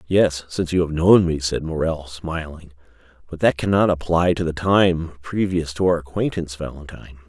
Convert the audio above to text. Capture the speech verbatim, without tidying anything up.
"Yes, since you have known me," said Morrel, smiling. "But that cannot apply to the time previous to our acquaintance, Valentine."